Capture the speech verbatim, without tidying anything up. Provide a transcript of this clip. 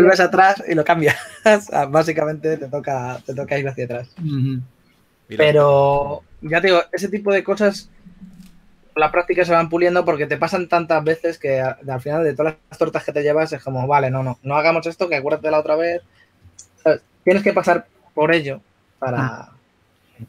vuelves atrás y lo cambias. Básicamente te toca, te toca ir hacia atrás. Uh-huh. Pero ya te digo, ese tipo de cosas la práctica se van puliendo porque te pasan tantas veces que al final de todas las tortas que te llevas es como, vale, no, no, no hagamos esto, que acuérdate la otra vez. ¿Sabes? Tienes que pasar por ello para...